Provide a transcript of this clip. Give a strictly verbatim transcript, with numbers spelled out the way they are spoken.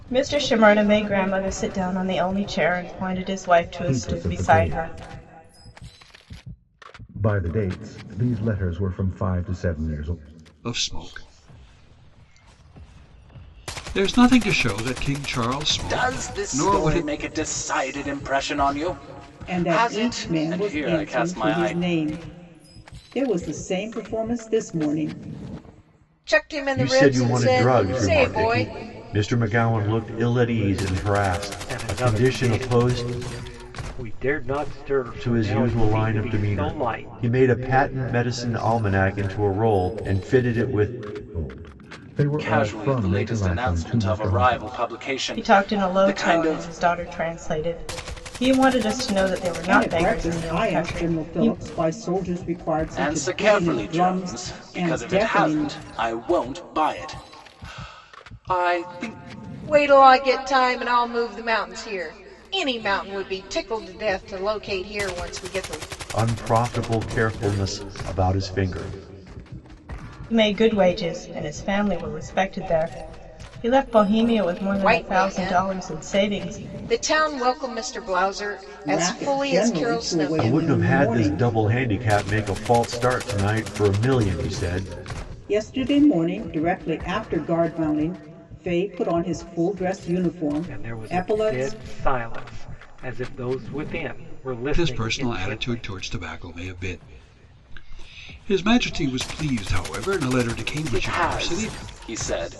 Mister Shimerda made grandmother sit down on the only chair and pointed his wife to a stool beside her. By the dates, these letters were from five to seven years old. Of smoke. There's nothing to show that King Charles smoked. Does this story it... make a decided impression on you? And that each man was answering to his name. It was the same performance this morning. Checked him in the ribs and said, "You wanted drugs, say, boy." Mister McGowan looked ill at ease and harassed, a condition opposed we dared not stir to his usual line of demeanor. He made a patent medicine almanac into a roll and fitted it with They were casually the latest announcement of a rival publication. He talked in a low tone and his daughter translated. He wanted us to know that there were not beggars in the old country. General Phillips why soldiers required such Answer carefully, Jones, because if it hasn't, I won't buy it. I think... Wait till I get time and I'll move the mountains here. Any mountain would be tickled to death to locate here once we get the... Unprofitable carefulness about his finger. He made good wages, and his family were respected there. He left Bohemia with more than a thousand dollars in savings. The town welcomed Mister Blauser as fully as Carol Snow. I wouldn't have had this double handicap make a false start tonight for a million, he said. Yesterday morning, directly after guard mounting, Fay put on his full-dress uniform, and there was epaulets, a dead silence, as if those within were listening. His personal attitude towards tobacco may have been. His Majesty was pleased, however, in a letter to Cambridge University, he said,